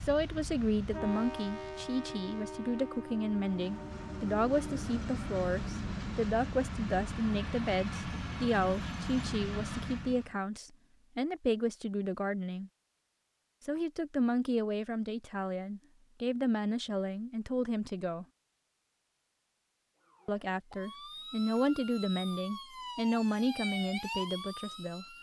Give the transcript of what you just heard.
So it was agreed that the monkey, Chi-Chi, was to do the cooking and mending, the dog was to sweep the floors, the duck was to dust and make the beds, the owl, Chi-Chi, was to keep the accounts, and the pig was to do the gardening. So he took the monkey away from the Italian, gave the man a shilling, and told him to go. Look after, and no one to do the mending, and no money coming in to pay the butcher's bill.